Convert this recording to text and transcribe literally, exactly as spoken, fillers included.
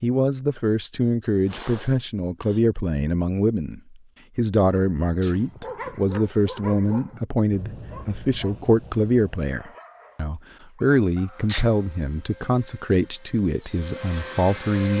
He was the first to encourage professional clavier playing among women. His daughter, Marguerite, was the first woman appointed official court clavier player. Early compelled him to consecrate to it his unfaltering